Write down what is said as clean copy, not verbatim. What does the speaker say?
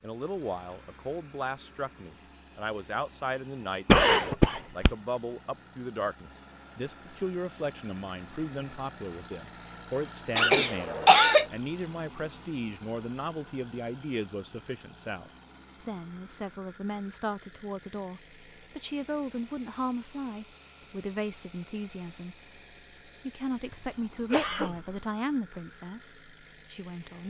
In a little while a cold blast struck me, and I was outside in the night, like a bubble up through the darkness. This peculiar affliction of mine proved unpopular with them, for its stabbing manner, and neither my prestige nor the novelty of the ideas was sufficient salve. Then, as several of the men started toward the door, "But she is old and wouldn't harm a fly," with evasive enthusiasm. "You cannot expect me to admit, however, that I am the Princess," she went on,